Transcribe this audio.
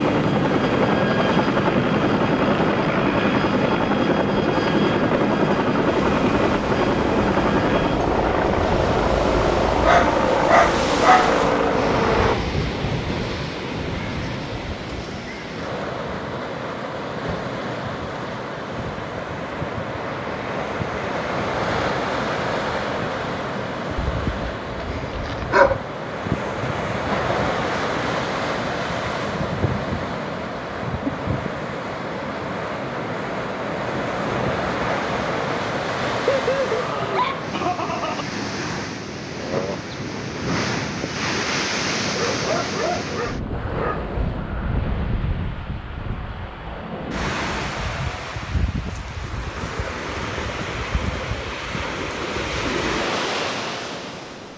(no speech)